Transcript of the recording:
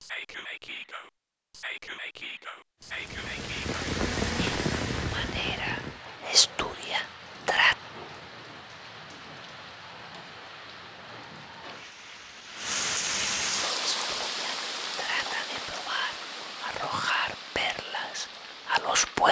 Manera estudia trata. Trata de probar arrojar perlas a los pueblos.